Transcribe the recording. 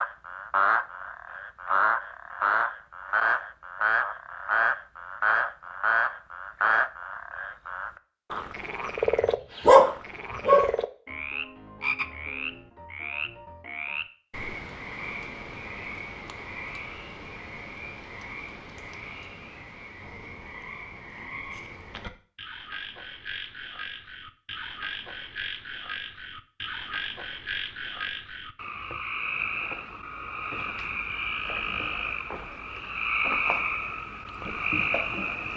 (no speech)